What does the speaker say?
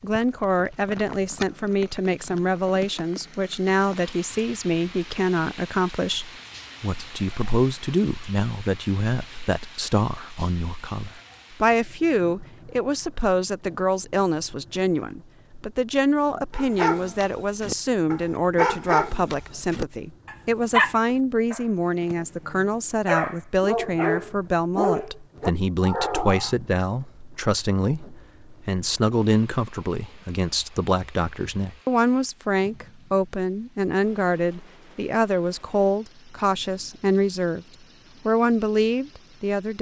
Glencore evidently sent for me to make some revelations, which now that he sees me, he cannot accomplish. What do you propose to do, now that you have that star on your collar? By a few, it was supposed that the girl's illness was genuine, but the general opinion was that it was assumed in order to draw public sympathy. It was a fine, breezy morning as the Colonel set out with Billy Traynor for Belmullet. Then he blinked twice at Dal, trustingly, and snuggled in comfortably against the Black Doctor's neck. One was frank, open, and unguarded. The other was cold, cautious, and reserved. Where one believed, the other